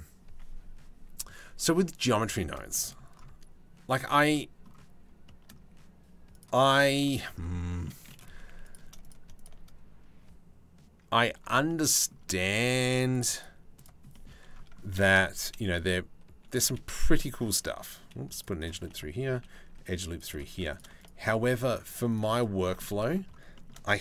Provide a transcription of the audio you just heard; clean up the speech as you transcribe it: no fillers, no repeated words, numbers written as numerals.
So with geometry nodes, like I understand that, you know, there's some pretty cool stuff. Oops, put an edge loop through here, edge loop through here. However, for my workflow, I